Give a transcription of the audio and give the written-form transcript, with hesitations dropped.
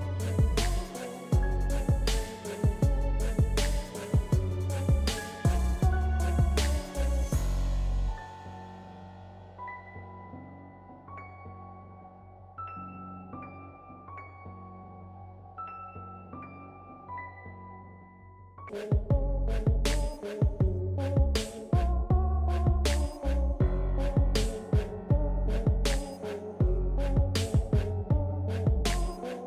(no speech)